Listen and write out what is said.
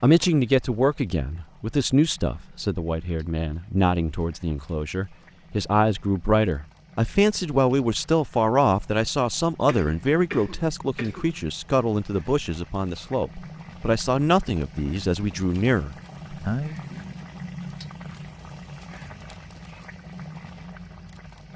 "I'm itching to get to work again, with this new stuff," said the white-haired man, nodding towards the enclosure. His eyes grew brighter. "I fancied while we were still far off that I saw some other and very grotesque-looking creatures scuttle into the bushes upon the slope, but I saw nothing of these as we drew nearer."